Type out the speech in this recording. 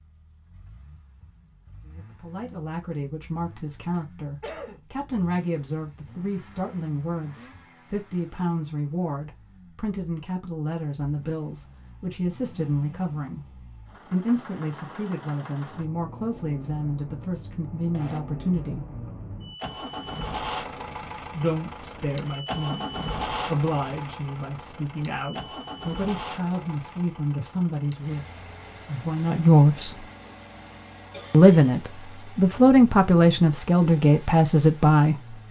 With the polite alacrity which marked his character, Captain Wragge observed the three startling words, "£50 Reward," printed in capital letters on the bills, which he assisted in recovering, and instantly secreted one of them to be more closely examined at the first convenient opportunity. "Don't spare my feelings. Oblige me by speaking out." "Nobody's child may sleep under somebody's roof. And why not yours?" "Live in it. The floating population of Skeldergate passes it by.